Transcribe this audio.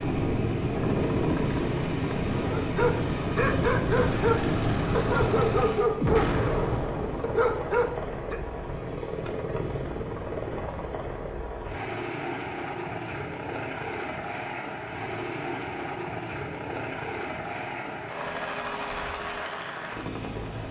(no speech)